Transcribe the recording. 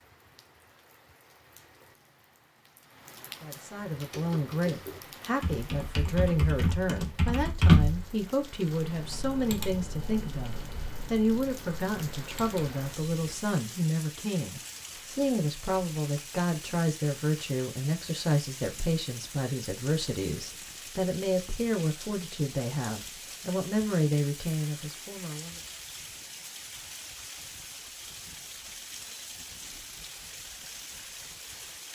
By the side of a blown grape, happy but for dreading her return. By that time, he hoped he would have so many things to think about that he would have forgotten to trouble about the little son who never came. Seeing it is probable that God tries their virtue and exercises their patience by these adversities, that it may appear what fortitude they have, and what memory they retain of his former wonder.